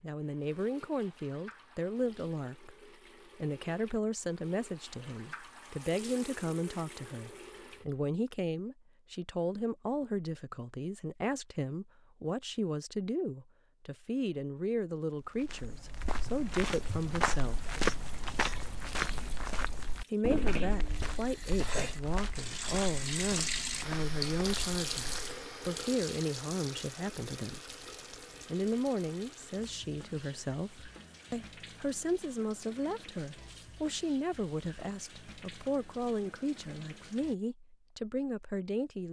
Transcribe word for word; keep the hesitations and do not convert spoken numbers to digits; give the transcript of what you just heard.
Now in the neighboring cornfield there lived a lark, and the caterpillar sent a message to him to beg him to come and talk to her. And when he came, she told him all her difficulties and asked him what she was to do to feed and rear the little creatures so different from herself. He made her back quite ache with walking all night around her young charges, for fear any harm should happen to them. And in the morning, says she to herself, her senses must have left her, or she never would have asked a poor crawling creature like me to bring up her dainty